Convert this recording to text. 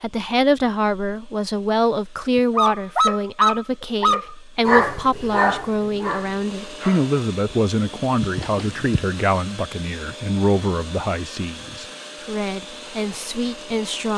At the head of the harbor was a well of clear water flowing out of a cave, and with poplars growing around it. Queen Elizabeth was in a quandary how to treat her gallant buccaneer and rover of the high seas. Red and sweet and strong.